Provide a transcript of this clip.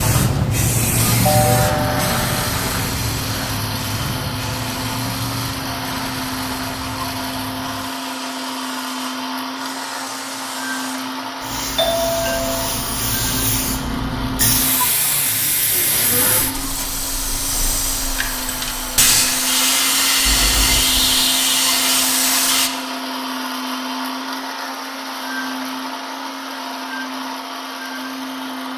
(no speech)